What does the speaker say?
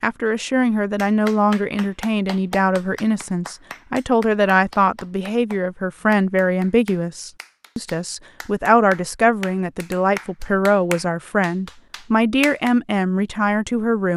After assuring her that I no longer entertained any doubt of her innocence, I told her that I thought the behavior of her friend very ambiguous. Us, without our discovering that the delightful Perrault was our friend. My dear M.M. retired to her room